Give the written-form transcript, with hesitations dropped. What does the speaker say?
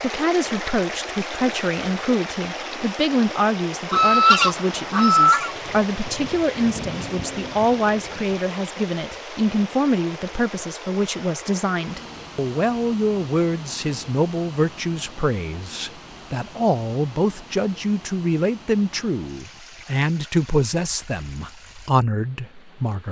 The cat is reproached with treachery and cruelty, but Bigland argues that the artifices which it uses are the particular instincts which the all-wise Creator has given it, in conformity with the purposes for which it was designed. Well your words his noble virtues praise, that all both judge you to relate them true, and to possess them, honored Margaret.